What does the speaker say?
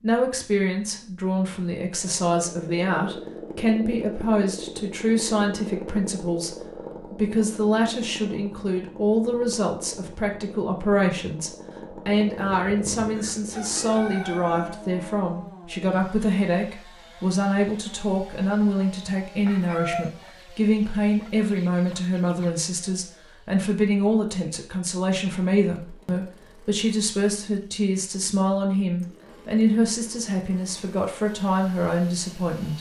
No experience drawn from the exercise of the art can be opposed to true scientific principles, because the latter should include all the results of practical operations, and are in some instances solely derived therefrom. She got up with a headache, was unable to talk and unwilling to take any nourishment, giving pain every moment to her mother and sisters, and forbidding all attempts at consolation from either. But she dispersed her tears to smile on him, and in her sister's happiness forgot for a time her own disappointment.